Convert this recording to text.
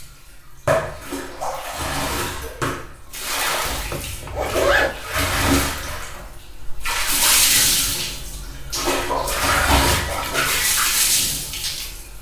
(no speech)